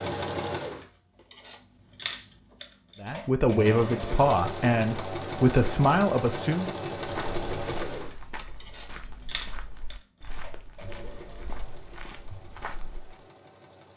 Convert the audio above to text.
That with a wave of its paw, and with a smile of assumed...